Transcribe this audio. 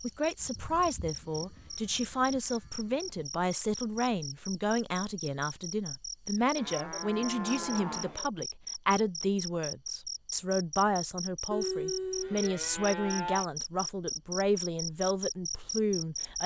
With great surprise, therefore, did she find herself prevented by a settled rain from going out again after dinner. The manager, when introducing him to the public, added these words. Rode by us on her palfrey, many a swaggering gallant ruffled it bravely in velvet and plume,